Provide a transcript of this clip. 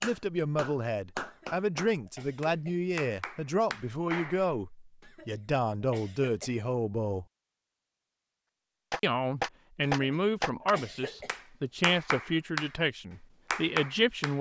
Lift up your muddled head. Have a drink to the glad new year. A drop before you go. You darned old dirty hobo. And removed from armistice the chance of future detection. The Egyptian